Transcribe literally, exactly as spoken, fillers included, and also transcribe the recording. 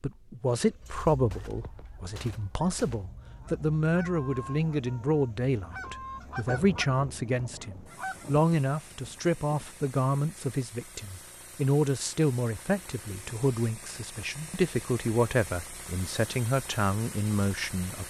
But was it probable, was it even possible, that the murderer would have lingered in broad daylight, with every chance against him, long enough to strip off the garments of his victim, in order still more effectively to hoodwink suspicion? Difficulty whatever in setting her tongue in motion